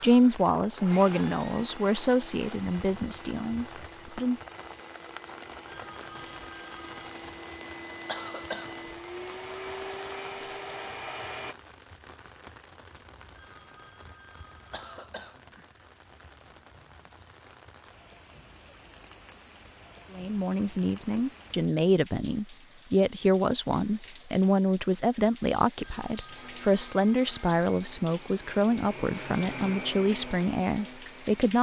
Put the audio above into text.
James Wallace and Morgan Knowles were associated in business dealings, but mornings and evenings, made of any. Yet here was one, and one which was evidently occupied, for a slender spiral of smoke was curling upward from it on the chilly spring air. It could not